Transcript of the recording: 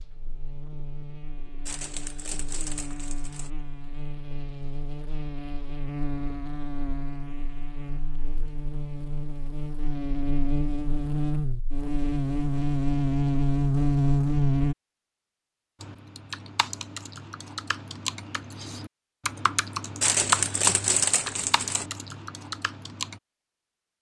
(no speech)